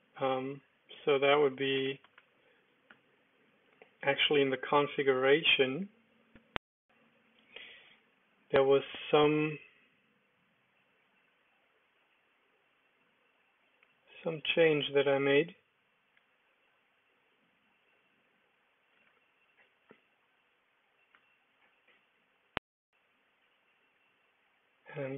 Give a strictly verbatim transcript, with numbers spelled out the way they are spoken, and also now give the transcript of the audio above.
Um, so that would be actually in the configuration. There was some some change that I made. And